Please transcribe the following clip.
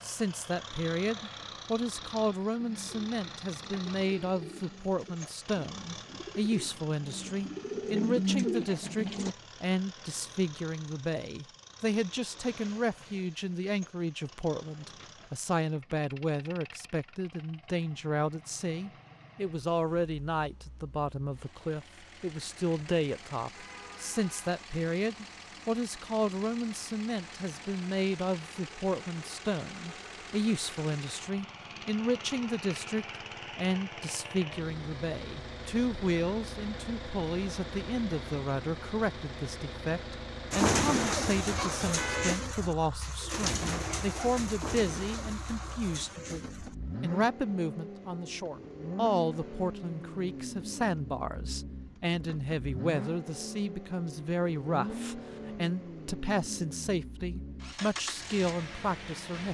Since that period, what is called Roman cement has been made of the Portland stone, a useful industry, enriching the district and disfiguring the bay. They had just taken refuge in the anchorage of Portland, a sign of bad weather expected and danger out at sea. It was already night at the bottom of the cliff. It was still day at top. Since that period, what is called Roman cement has been made of the Portland stone, a useful industry, enriching the district and disfiguring the bay. 2 wheels and 2 pulleys at the end of the rudder corrected this defect and compensated to some extent for the loss of strength. They formed a busy and confused group, in rapid movement on the shore. All the Portland creeks have sandbars, and in heavy weather the sea becomes very rough, and to pass in safety, much skill and practice are necessary.